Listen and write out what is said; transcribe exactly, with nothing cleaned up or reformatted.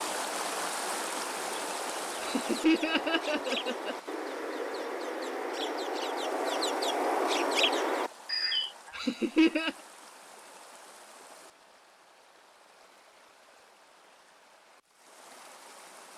(no speech)